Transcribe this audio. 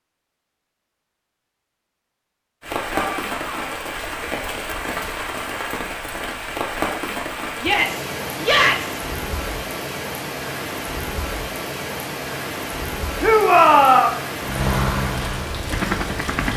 (no speech)